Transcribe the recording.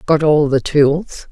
got all the tools.